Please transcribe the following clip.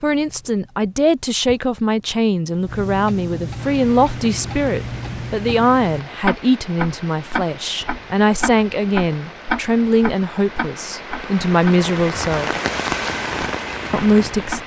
For an instant I dared to shake off my chains and look around me with a free and lofty spirit, but the iron had eaten into my flesh, and I sank again, trembling and hopeless, into my miserable self. Most